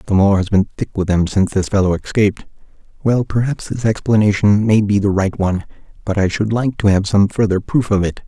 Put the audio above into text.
The law has been thick with them since this fellow escaped. Well, perhaps this explanation may be the right one, but I should like to have some further proof of it.